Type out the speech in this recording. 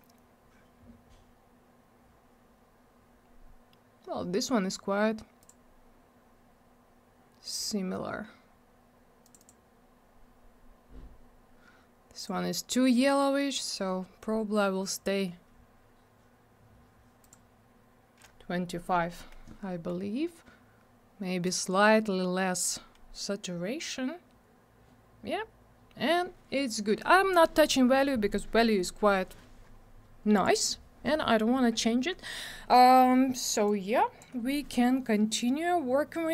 Well, this one is quite similar. This one is too yellowish, so probably I will stay 25, I believe. Maybe slightly less saturation. Yeah, and it's good. I'm not touching value because value is quite nice and I don't want to change it. So yeah, we can continue working with